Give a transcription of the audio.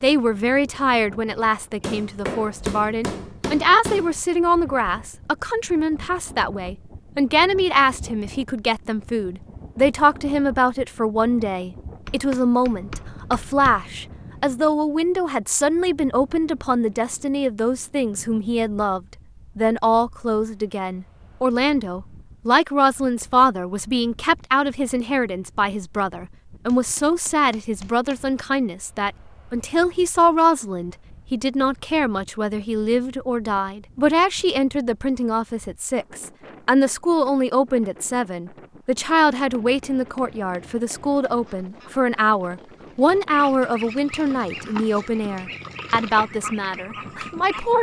They were very tired when at last they came to the forest of Arden, and as they were sitting on the grass, a countryman passed that way, and Ganymede asked him if he could get them food. They talked to him about it for one day. It was a moment, a flash, as though a window had suddenly been opened upon the destiny of those things whom he had loved. Then all closed again. Orlando, like Rosalind's father, was being kept out of his inheritance by his brother, and was so sad at his brother's unkindness that, until he saw Rosalind, he did not care much whether he lived or died. But as she entered the printing office at 6, and the school only opened at 7, the child had to wait in the courtyard for the school to open for an hour, 1 hour of a winter night in the open air. At about this matter, my poor